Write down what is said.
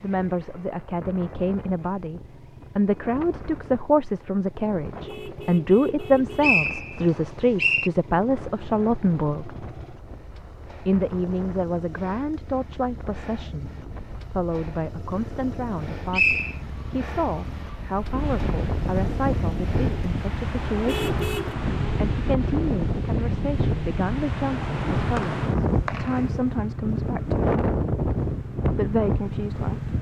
The members of the academy came in a body, and the crowd took the horses from the carriage and drew it themselves through the streets to the palace of Charlottenburg. In the evening there was a grand torchlight procession, followed by a constant round of parties. He saw how powerful a recital would be in such a situation, and he continued the conversation begun with Johnson as follows. Time sometimes comes back to her, but very confused her.